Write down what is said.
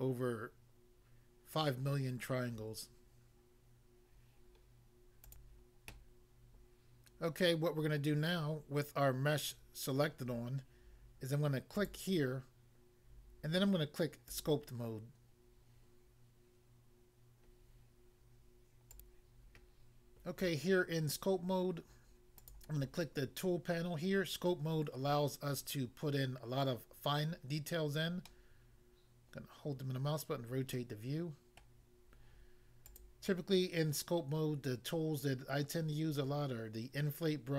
over 5 million triangles. Okay, what we're going to do now with our mesh selected on is I'm going to click here, and then I'm going to click Scoped Mode. Okay, here in Scope Mode, I'm going to click the tool panel here. Scope Mode allows us to put in a lot of fine details in. I'm going to hold them in the mouse button, rotate the view. Typically in Scope Mode, the tools that I tend to use a lot are the Inflate brush.